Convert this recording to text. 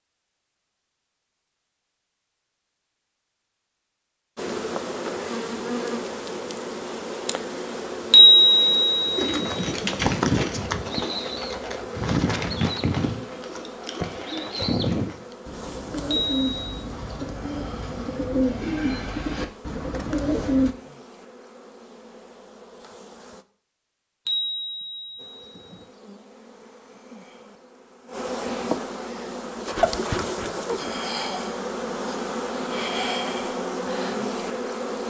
(no speech)